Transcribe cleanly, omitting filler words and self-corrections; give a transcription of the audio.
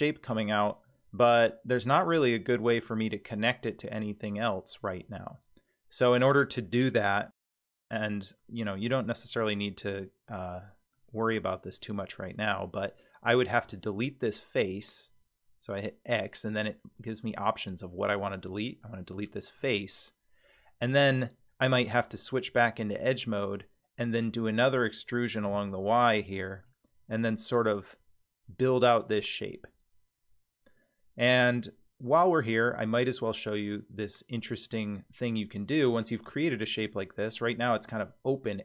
shape coming out, but there's not really a good way for me to connect it to anything else right now. So in order to do that, and you know, you don't necessarily need to worry about this too much right now, but I would have to delete this face. So I hit X, and then it gives me options of what I want to delete. I want to delete this face, and then I might have to switch back into edge mode and then do another extrusion along the Y here, and then sort of build out this shape. And while we're here, I might as well show you this interesting thing you can do once you've created a shape like this. Right now it's kind of open